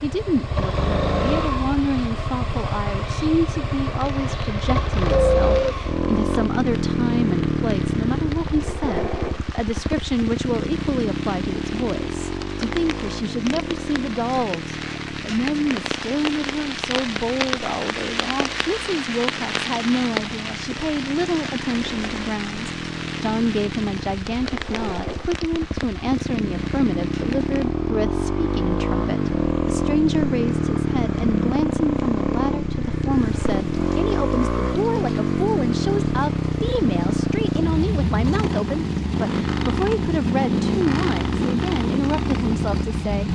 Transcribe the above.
He didn't look at her. He had a wandering and thoughtful eye which seemed to be always projecting itself into some other time and place, no matter what he said, a description which will equally apply to its voice. To think that she should never see the dolls, and then the stone at her so bold all day long. Mrs. Wilcox had no idea. She paid little attention to grounds. John gave him a gigantic nod, equivalent to an answer in the affirmative delivered through a speaking trumpet. The stranger raised his head, and glancing from the latter to the former, said, "And he opens the door like a fool and shows a female straight in on me with my mouth open." But before he could have read 2 lines, he again interrupted himself to say,